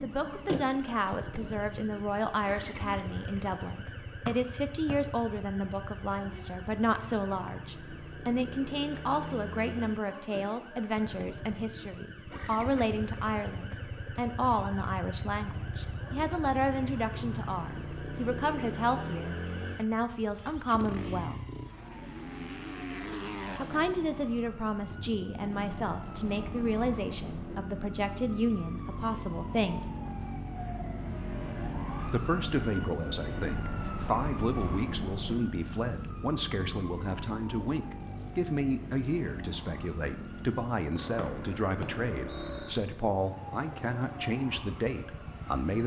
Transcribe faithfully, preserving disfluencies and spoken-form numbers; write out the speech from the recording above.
The Book of the Dun Cow is preserved in the Royal Irish Academy in Dublin. It is fifty years older than the Book of Leinster, but not so large, and it contains also a great number of tales, adventures, and histories, all relating to Ireland, and all in the Irish language. He has a letter of introduction to all. He recovered his health here, and now feels uncommonly well. How kind it is of you to promise G. and myself to make the realization of the projected union a possible thing. The first of April, as I think. Five little weeks will soon be fled. One scarcely will have time to wink. Give me a year to speculate, to buy and sell, to drive a trade. Said Paul, I cannot change the date. On May